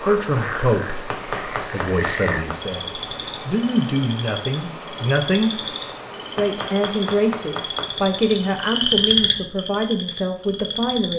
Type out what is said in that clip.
"Bertram Cope," the voice suddenly said, "do you do nothing? Nothing?" Great airs and graces, by giving her ample means for providing herself with the finery